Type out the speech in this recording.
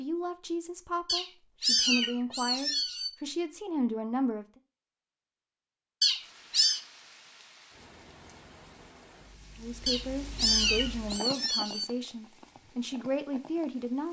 "Do you love Jesus, Papa?" she timidly inquired, for she had seen him do a number of things in newspapers and engaging in worldly conversation, and she greatly feared he did not.